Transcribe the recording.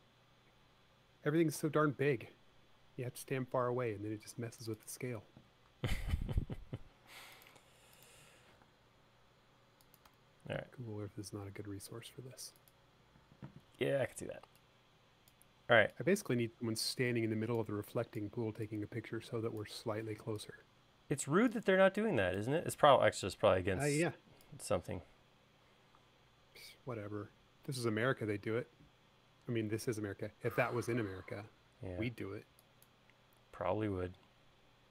Everything's so darn big. You have to stand far away, and then it just messes with the scale. All right. Google Earth is not a good resource for this. Yeah, I can see that. All right. I basically need someone standing in the middle of the reflecting pool taking a picture so that we're slightly closer. It's rude that they're not doing that, isn't it? It's probably against something. Whatever. This is America, they do it. I mean, this is America. If that was in America, we'd do it. Probably would.